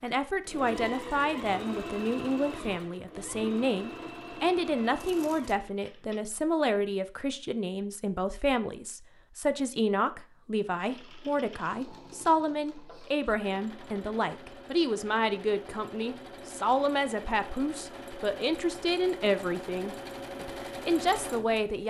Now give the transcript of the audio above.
An effort to identify them with the New England family of the same name ended in nothing more definite than a similarity of Christian names in both families, such as Enoch, Levi, Mordecai, Solomon, Abraham, and the like. But he was mighty good company, solemn as a papoose, but interested in everything. In just the way that